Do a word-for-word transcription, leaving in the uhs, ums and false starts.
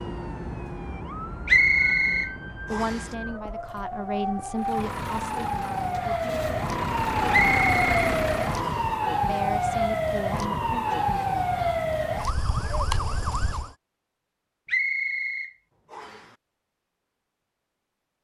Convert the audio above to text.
The one standing by the cot, arrayed in simple yet costly apparel, the bare, sandy pool, and the print